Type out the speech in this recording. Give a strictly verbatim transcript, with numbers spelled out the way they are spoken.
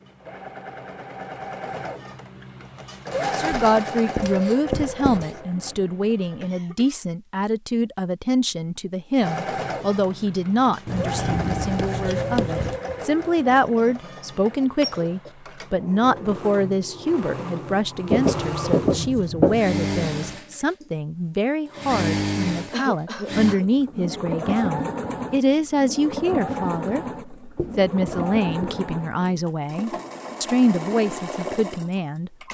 Sir Godfrey removed his helmet and stood waiting in a decent attitude of attention to the hymn, although he did not understand a single word of it. Simply that word, spoken quickly, but not before this Hubert had brushed against her so that she was aware that there was something very hard and metallic underneath his grey gown. "It is as you hear, father," said Miss Elaine, keeping her eyes away, strained a voice as he could command.